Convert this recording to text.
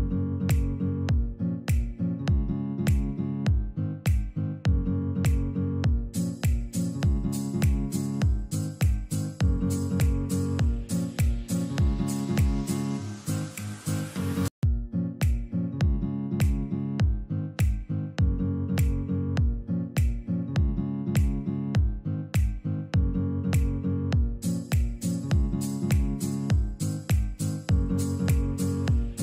(no speech)